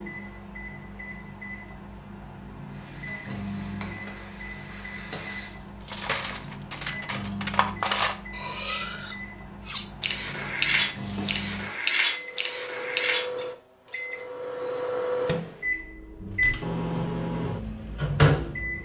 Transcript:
(no speech)